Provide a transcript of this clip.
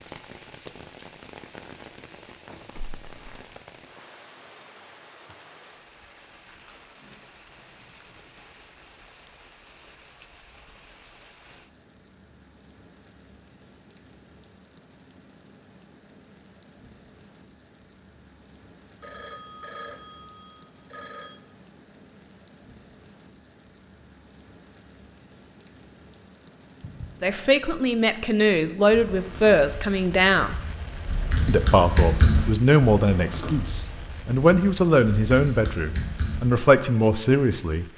They frequently met canoes loaded with furs coming down. That Barthorpe was no more than an excuse, and when he was alone in his own bedroom, and reflecting more seriously